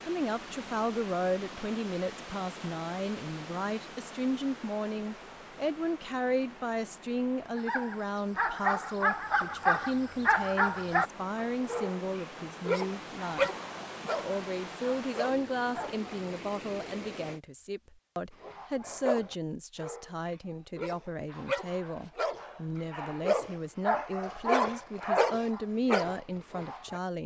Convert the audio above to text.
Coming up Trafalgar Road at 20 minutes past 9 in the bright, astringent morning, Edwin carried by a string a little round parcel which for him contained the inspiring symbol of his new life. Mr Orgreave filled his own glass, emptying the bottle, and began to sip. Had surgeons just tied him to the operating table. Nevertheless, he was not ill pleased with his own demeanour in front of Charlie.